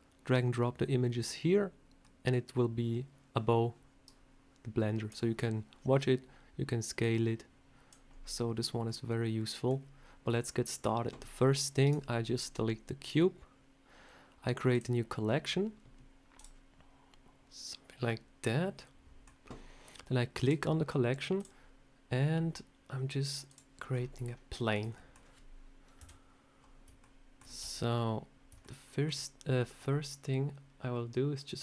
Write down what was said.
drag and drop the images here, and it will be above the Blender. So you can watch it, you can scale it. So this one is very useful. But let's get started. The first thing, I just delete the cube. I create a new collection. Something like that. Then I click on the collection and I'm just creating a plane. So the first thing I will do is just